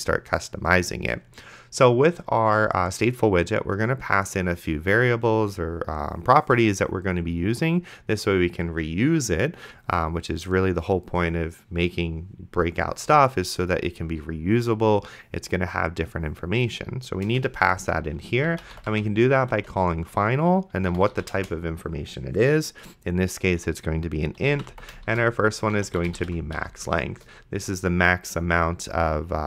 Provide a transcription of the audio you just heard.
start customizing it. So with our stateful widget, we're going to pass in a few variables or properties that we're going to be using. This way we can reuse it, which is really the whole point of making breakout stuff, is so that it can be reusable. It's going to have different information. So we need to pass that in here, and we can do that by calling final and then what the type of information it is. In this case, it's going to be an int, and our first one is going to be max length. This is the max amount of